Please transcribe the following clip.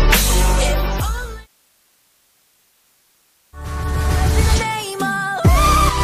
(no speech)